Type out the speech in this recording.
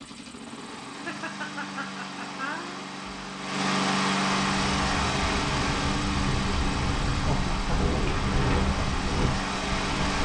(no speech)